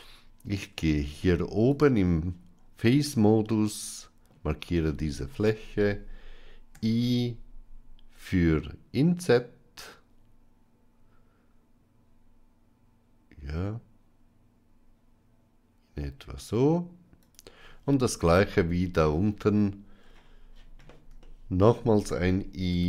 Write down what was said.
Ich gehe hier oben im Face-Modus, markiere diese Fläche, I für Inset, ja, in etwa so, und das gleiche wie da unten, nochmals ein I